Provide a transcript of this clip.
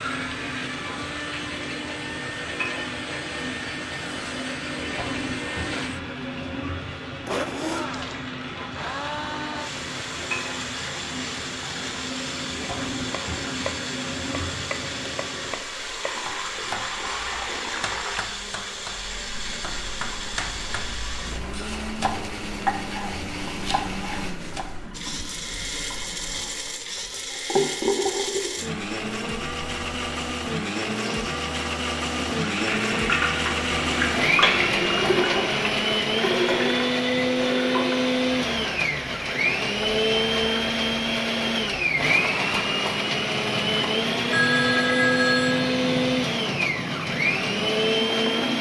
(no speech)